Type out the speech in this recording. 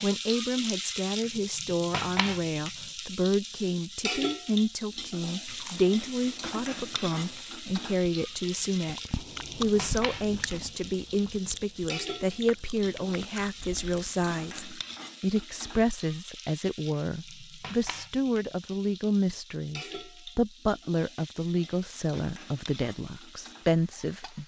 When Abram had scattered his store on the rail, the bird came tipping and tilting, daintily caught up a crumb, and carried it to the sumac. He was so anxious to be inconspicuous that he appeared only half his real size. It expresses, as it were, the steward of the legal mysteries, the butler of the legal cellar of the Dedlocks. Pensive